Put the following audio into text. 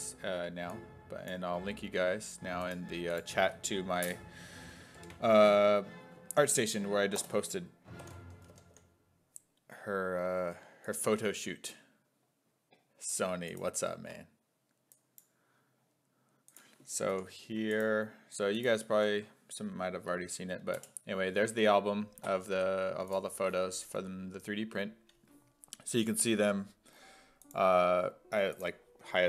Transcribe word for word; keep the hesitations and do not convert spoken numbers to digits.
uh, now, but and I'll link you guys now in the uh, chat to my uh, ArtStation where I just posted her uh, her photo shoot. Sony, what's up, man? So here, so you guys probably some might have already seen it, but anyway, there's the album of the of all the photos from the three D print. So you can see them. Uh, I like high